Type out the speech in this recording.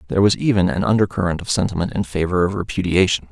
There was even an undercurrent of sentiment in favor of repudiation.